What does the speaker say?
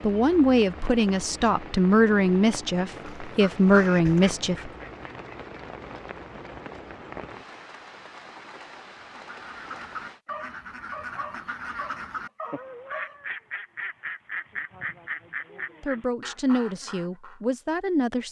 The one way of putting a stop to murdering mischief, if murdering mischief her broach to notice you, was that another